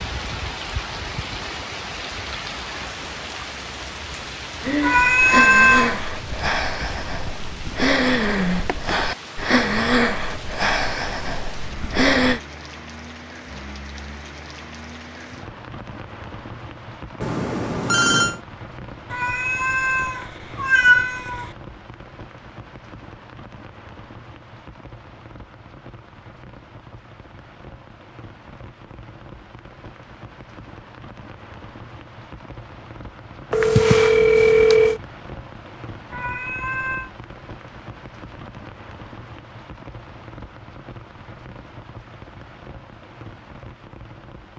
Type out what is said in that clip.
(no speech)